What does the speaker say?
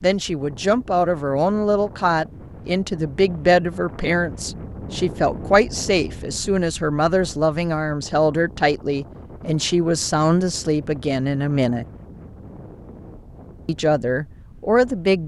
Then she would jump out of her own little cot into the big bed of her parents. She felt quite safe as soon as her mother's loving arms held her tightly, and she was sound asleep again in a minute. Each other, or the big